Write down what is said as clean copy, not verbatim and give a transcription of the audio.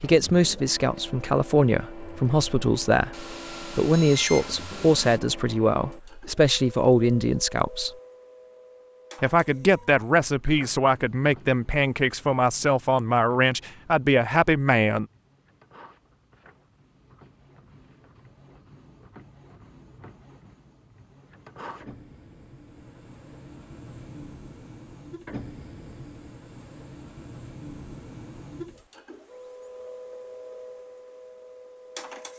He gets most of his scouts from California, from hospitals there, but when he is shot, horsehair does pretty well, especially for old Indian scalps. If I could get that recipe so I could make them pancakes for myself on my ranch, I'd be a happy man.